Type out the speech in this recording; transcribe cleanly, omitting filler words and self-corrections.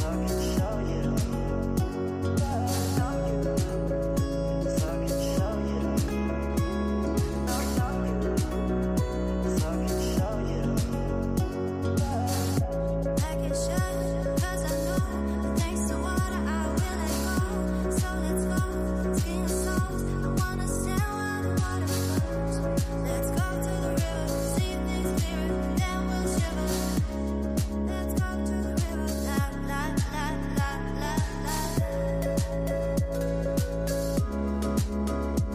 (no speech)